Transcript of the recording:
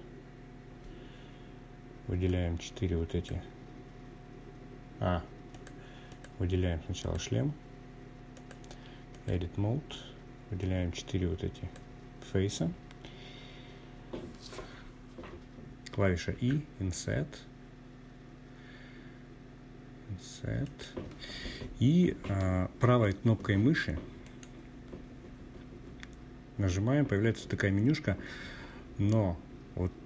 Выделяем 4 вот эти. Выделяем сначала шлем. Edit Mode. Выделяем 4 вот эти фейса. Клавиша I, Inset. И правой кнопкой мыши нажимаем, появляется такая менюшка, но вот